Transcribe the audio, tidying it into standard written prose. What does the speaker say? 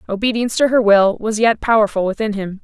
Obedience to her will was yet powerful within him.